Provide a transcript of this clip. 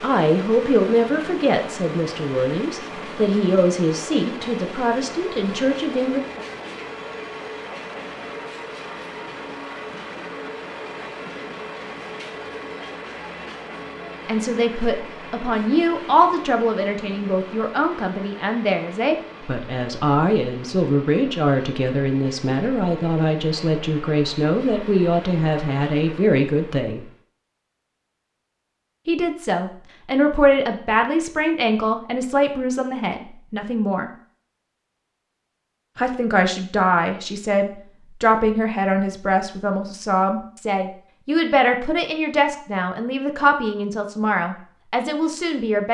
"I hope he'll never forget," said Mr. Williams, "that he owes his seat to the Protestant and Church of England." And so they put upon you all the trouble of entertaining both your own company and theirs, eh? But as I and Silverbridge are together in this matter, I thought I'd just let your Grace know that we ought to have had a very good thing. He did so, and reported a badly sprained ankle and a slight bruise on the head, nothing more. "I think I should die," she said, dropping her head on his breast with almost a sob. Said, "You had better put it in your desk now and leave the copying until tomorrow, as it will soon be your